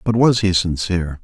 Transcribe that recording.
But was he sincere?